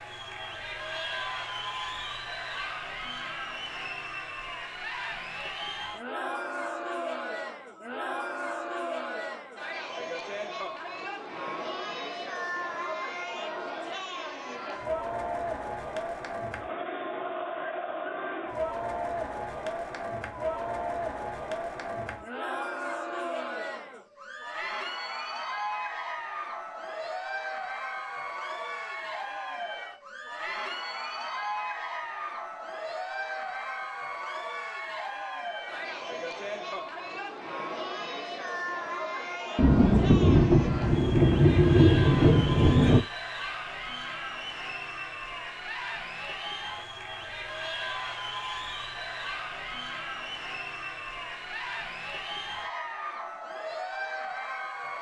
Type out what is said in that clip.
(no speech)